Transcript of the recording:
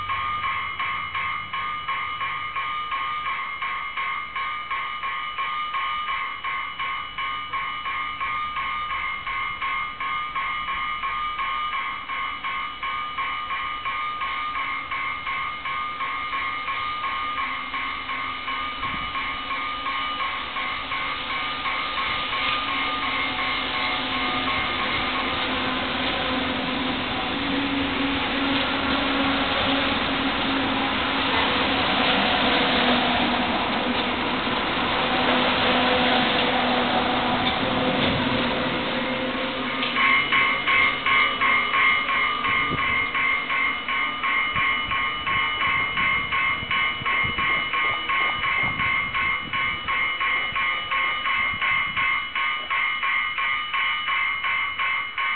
(no speech)